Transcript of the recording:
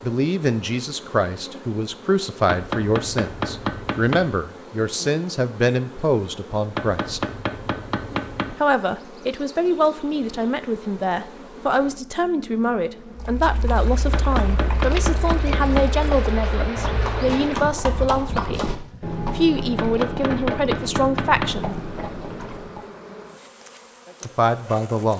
Believe in Jesus Christ, who was crucified for your sins. Remember, your sins have been imposed upon Christ. However, it was very well for me that I met with him there, for I was determined to be married, and that without loss of time. But Mr. Thornton had no general benevolence, no universal philanthropy. Few even would have given him credit for strong affection. Justified by the law.